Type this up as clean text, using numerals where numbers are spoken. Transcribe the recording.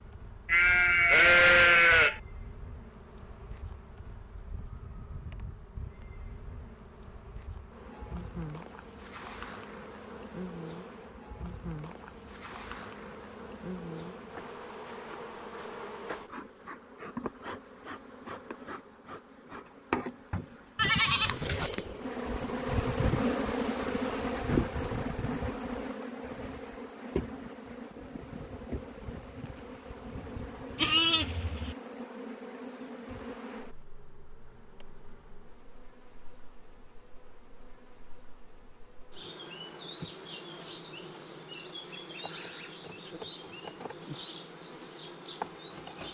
Mhm. Mhm. Mhm. Mhm.